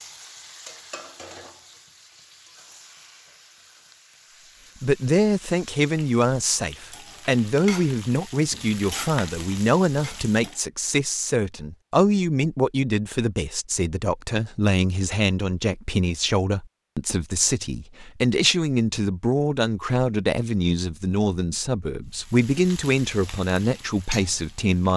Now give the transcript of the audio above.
But there, thank heaven, you are safe. And though we have not rescued your father, we know enough to make success certain. Oh, you meant what you did for the best, said the doctor, laying his hand on Jack Penny's shoulder. Of the city, and issuing into the broad, uncrowded avenues of the northern suburbs, we begin to enter upon our natural pace of 10 miles.